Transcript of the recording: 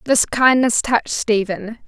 This kindness touched Stephen.